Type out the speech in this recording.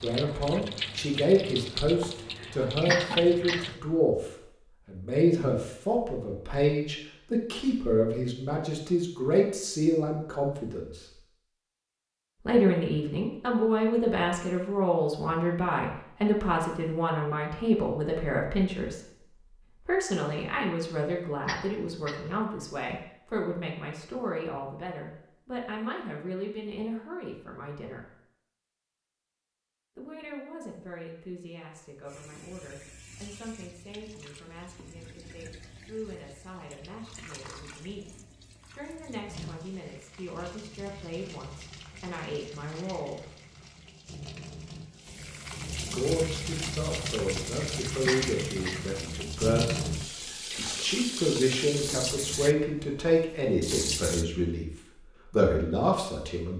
Whereupon she gave his post to her favourite dwarf, and made her fop of a page the keeper of his Majesty's great seal and confidence. Later in the evening, a boy with a basket of rolls wandered by and deposited one on my table with a pair of pincers. Personally, I was rather glad that it was working out this way, for it would make my story all the better, but I might have really been in a hurry for my dinner. The waiter wasn't very enthusiastic over my order, and something saved me from asking him if they threw in a side of mashed potatoes with meat. During the next 20 minutes, the orchestra played once, and I ate my roll. Gorged himself so mercifully that he was ready to burst, his chief physician can persuade him to take anything for his relief, though he laughs at him and